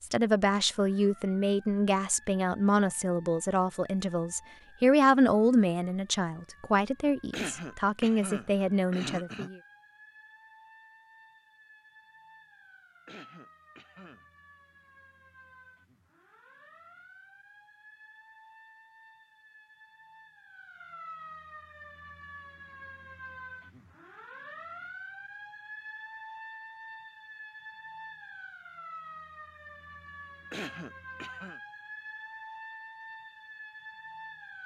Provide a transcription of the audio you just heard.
Instead of a bashful youth and maiden gasping out monosyllables at awful intervals, here we have an old man and a child, quite at their ease, talking as if they had known each other for years.